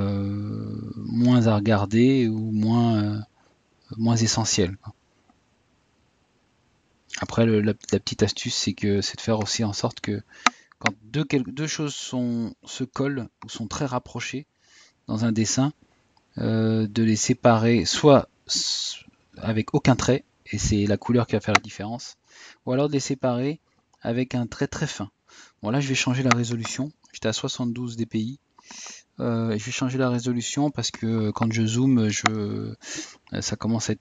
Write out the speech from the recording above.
moins à regarder ou moins essentielles. Après, la petite astuce, c'est de faire aussi en sorte que quand deux choses se collent ou sont très rapprochées dans un dessin, de les séparer soit avec aucun trait, et c'est la couleur qui va faire la différence, ou alors de les séparer avec un trait très fin. Bon, là je vais changer la résolution, j'étais à 72 dpi, je vais changer la résolution parce que quand je zoome, ça commence à être